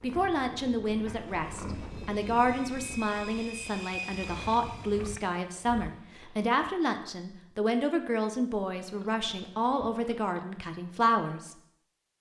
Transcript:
Before luncheon, the wind was at rest, and the gardens were smiling in the sunlight under the hot blue sky of summer. And after luncheon, the Wendover girls and boys were rushing all over the garden cutting flowers.